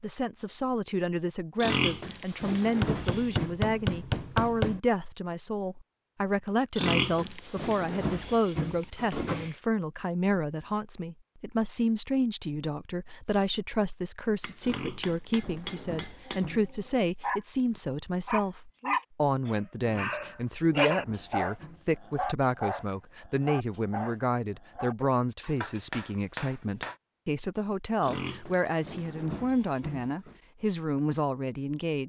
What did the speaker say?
The sense of solitude under this aggressive and tremendous delusion was agony, hourly death to my soul. I recollected myself before I had disclosed the grotesque and infernal chimera that haunts me. "It must seem strange to you, doctor, that I should trust this cursed secret to your keeping," he said, and truth to say, it seemed so to myself. On went the dance, and through the atmosphere, thick with tobacco smoke, the native women were guided, their bronzed faces speaking excitement. Case at the hotel, where, as he had informed Aunt Hannah, his room was already engaged.